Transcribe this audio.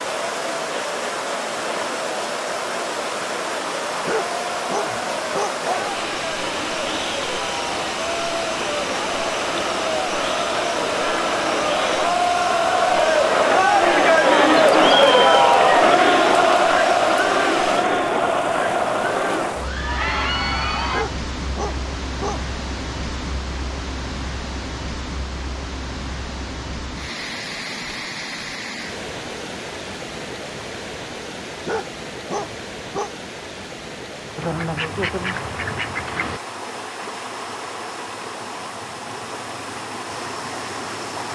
(no speech)